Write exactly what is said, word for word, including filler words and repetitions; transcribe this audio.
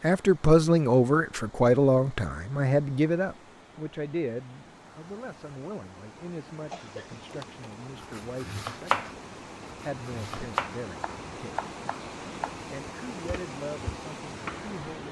After puzzling over it for quite a long time, I had to give it up, which I did, although less unwillingly, inasmuch as the construction of Mister White's spectacle had no apparent bearing on the case. And true wedded love is something that true holy